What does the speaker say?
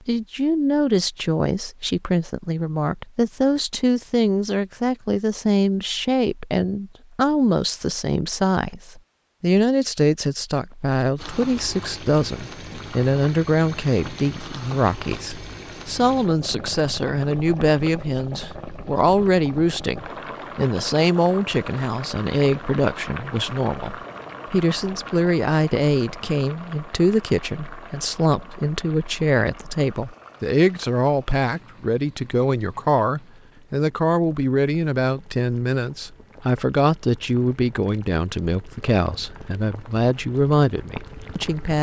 "Did you notice, Joyce," she presently remarked, "that those two things are exactly the same shape and almost the same size?" The United States had stockpiled 26 dozen in an underground cave deep in the Rockies. Solomon's successor and a new bevy of hens were already roosting in the same old chicken house, and egg production was normal. Peterson's bleary-eyed aide came into the kitchen and slumped into a chair at the table. "The eggs are all packed, ready to go in your car, and the car will be ready in about 10 minutes. I forgot that you would be going down to milk the cows, and I'm glad you reminded me."